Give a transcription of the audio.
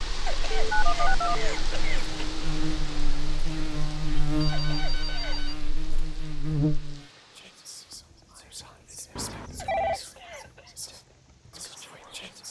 (no speech)